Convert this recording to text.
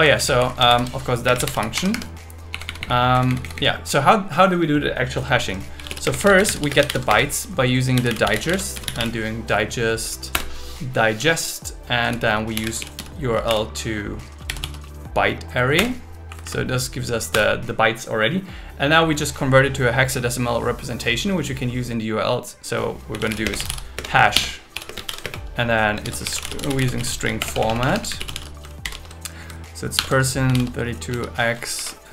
Oh yeah, so of course that's a function. Yeah, so how do we do the actual hashing? So first we get the bytes by using the digest and doing digest, and then we use URL to byte array. So this gives us the bytes already. And now we just convert it to a hexadecimal representation, which you can use in the URLs. So what we're going to do is hash, and then we're using string format. So it's person 32x